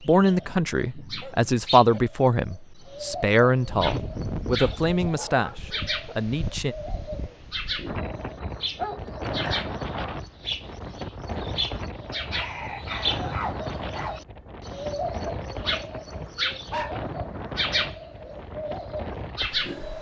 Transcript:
born in the country, as his father before him, spare and tall, with a flaming mustache, a neat chin,